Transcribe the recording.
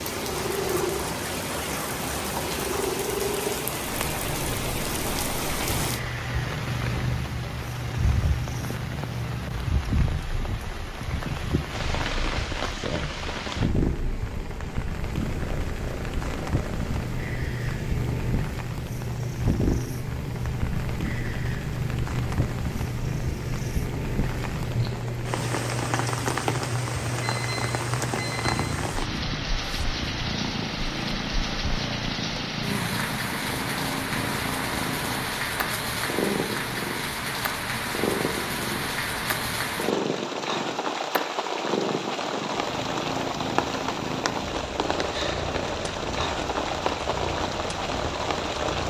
(no speech)